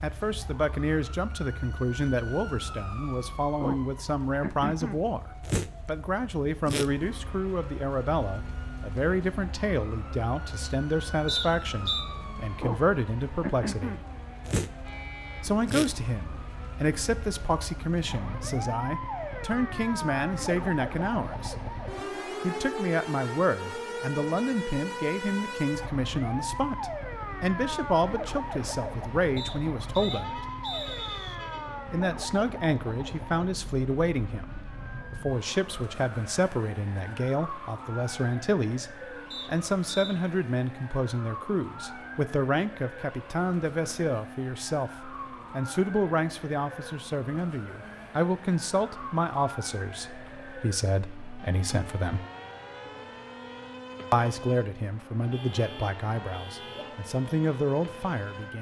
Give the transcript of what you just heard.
At first, the Buccaneers jumped to the conclusion that Wolverstone was following with some rare prize of war. But gradually, from the reduced crew of the Arabella, a very different tale leaked out to stem their satisfaction and convert it into perplexity. So I goes to him, and accept this poxy commission, says I. Turn king's man and save your neck and ours. He took me at my word, and the London pimp gave him the king's commission on the spot, and Bishop all but choked himself with rage when he was told of it. In that snug anchorage he found his fleet awaiting him, the 4 ships which had been separated in that gale off the Lesser Antilles, and some 700 men composing their crews, with the rank of Capitaine de Vaisseau for yourself, and suitable ranks for the officers serving under you. I will consult my officers, he said, and he sent for them. Eyes glared at him from under the jet black eyebrows, and something of their old fire began